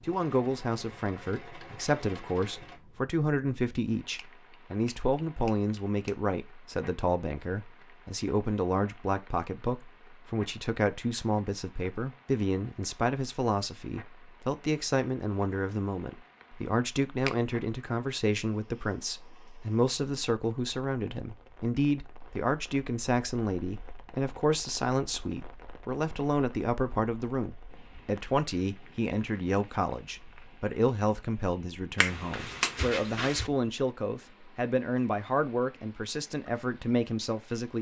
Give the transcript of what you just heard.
2 on Gogel's House of Frankfurt, accepted of course, for 250 each, and these 12 napoleons will make it right, said the tall banker, as he opened a large black pocket-book, from which he took out 2 small bits of paper. Vivian, in spite of his philosophy, felt the excitement and wonder of the moment. The Archduke now entered into conversation with the prince, and most of the circle who surrounded him. Indeed, the Archduke and Saxon lady, and of course the silent suite, were left alone at the upper part of the room. At 20, he entered Yale College, but ill health compelled his return home, where of the high school in Chilkov had been earned by hard work and persistent effort to make himself physically